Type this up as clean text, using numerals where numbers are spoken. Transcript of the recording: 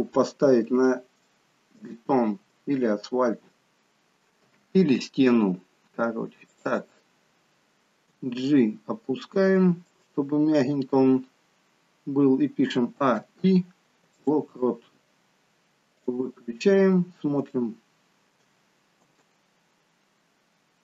поставить на бетон или асфальт, или стену. Короче, так. G опускаем, чтобы мягенько он был, и пишем А и блок-рот. Выключаем, смотрим.